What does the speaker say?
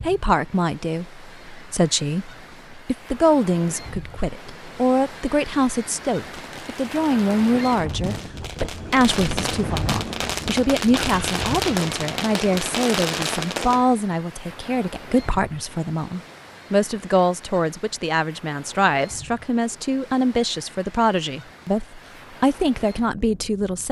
"Hay Park might do," said she, "if the Goldings could quit it, or the great house at Stoke, if the drawing-room were larger. But Ashworth is too far on. We shall be at Newcastle all the winter, and I dare say there will be some balls, and I will take care to get good partners for them all." Most of the goals towards which the average man strives struck him as too unambitious for the prodigy. "But I think there cannot be too little